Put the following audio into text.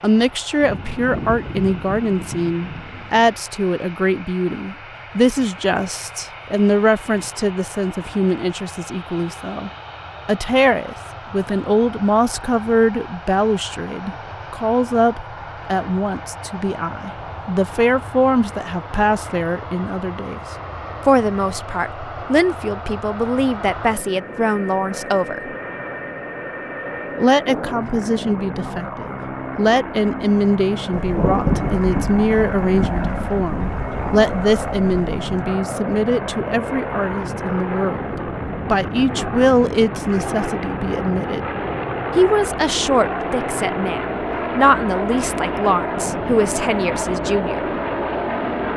A mixture of pure art in a garden scene adds to it a great beauty. This is just, and the reference to the sense of human interest is equally so. A terrace with an old moss-covered balustrade calls up at once to the eye the fair forms that have passed there in other days. For the most part, Linfield people believed that Bessie had thrown Lawrence over. Let a composition be defective. Let an emendation be wrought in its mere arrangement of form. Let this emendation be submitted to every artist in the world. By each will its necessity be admitted. He was a short, thick-set man, not in the least like Lawrence, who was 10 years his junior.